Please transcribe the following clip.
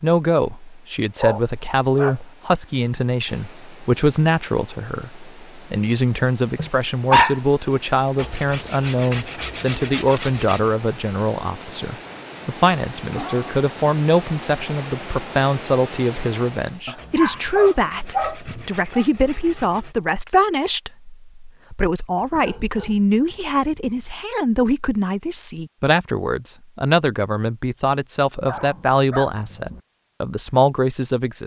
"No go," she had said with a cavalier, husky intonation, which was natural to her, and using turns of expression more suitable to a child of parents unknown than to the orphaned daughter of a general officer. The finance minister could have formed no conception of the profound subtlety of his revenge. "It is true that, directly he bit a piece off, the rest vanished. But it was all right because he knew he had it in his hand, though he could neither see." But afterwards, another government bethought itself of that valuable asset, of the small graces of existence.